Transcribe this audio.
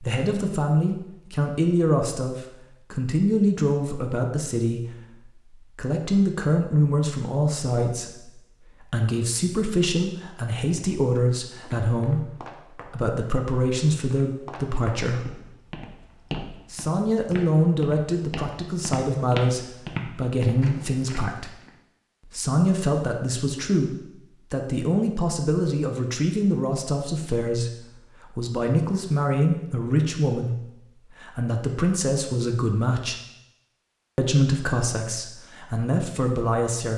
The head of the family, Count Ilya Rostov, continually drove about the city, collecting the current rumors from all sides, and gave superficial and hasty orders at home about the preparations for their departure. Sonia alone directed the practical side of matters by getting things packed. Sonia felt that this was true, that the only possibility of retrieving the Rostovs' affairs was by Nicholas marrying a rich woman, and that the princess was a good match. Regiment of Cossacks, and left for Belaya Sergei.